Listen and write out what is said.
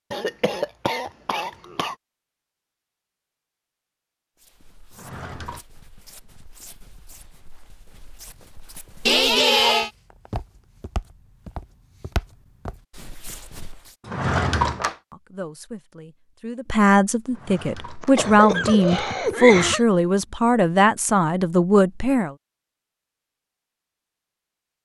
Though swiftly through the paths of the thicket, which Ralph deemed full surely was part of that side of the wood peril.